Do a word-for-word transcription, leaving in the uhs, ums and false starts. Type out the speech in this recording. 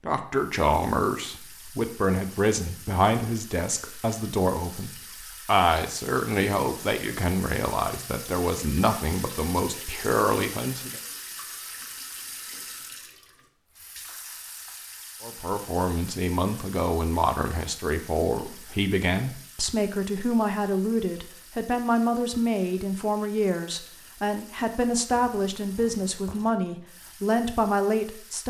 Doctor Chalmers. Whitburn had risen behind his desk as the door opened. I certainly hope that you can realize that there was nothing but the most purely coincidental performance a month ago in modern history for, he began. The dressmaker to whom I had alluded had been my mother's maid in former years, and had been established in business with money lent by my late step